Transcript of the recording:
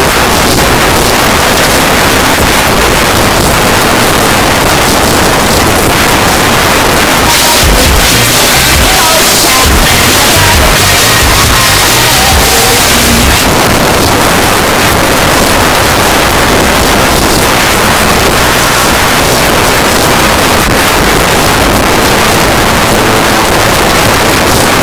(no speech)